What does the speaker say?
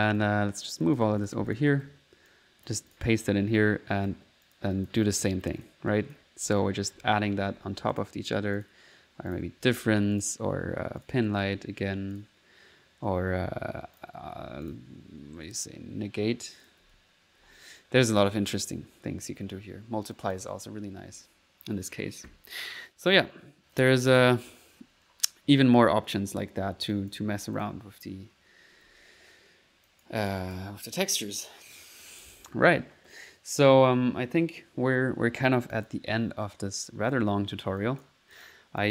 And let's just move all of this over here. Just paste it in here and do the same thing, right? So we're just adding that on top of each other, or maybe difference, or pin light again, or what do you say, negate. There's a lot of interesting things you can do here. Multiply is also really nice in this case. So yeah, there's even more options like that to mess around with the textures. Right. So I think we're kind of at the end of this rather long tutorial.